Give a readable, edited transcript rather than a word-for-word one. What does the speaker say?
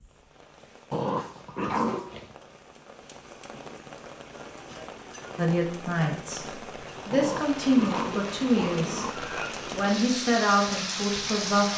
30th night. This continued for 2 years, when he set out on foot for Bath